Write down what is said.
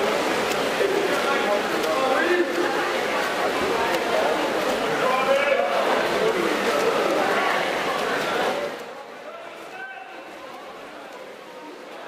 (no speech)